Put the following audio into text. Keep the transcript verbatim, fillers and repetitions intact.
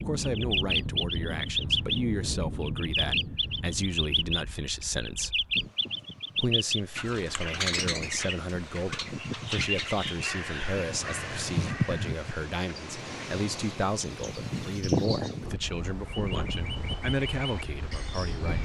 Of course, I have no right to order your actions, but you yourself will agree that, as usually, he did not finish his sentence. Helena seemed furious when I handed her only seven hundred gold, for she had thought to receive from Paris, as the proceeds of pledging of her diamonds, at least two thousand gold, or even more. With the children before luncheon, I met a cavalcade of our party riding